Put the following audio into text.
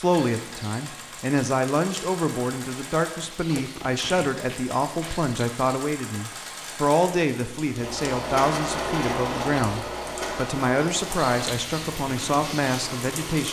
slowly at the time, and as I lunged overboard into the darkness beneath, I shuddered at the awful plunge I thought awaited me. For all day the fleet had sailed thousands of feet above the ground, but to my utter surprise I struck upon a soft mass of vegetation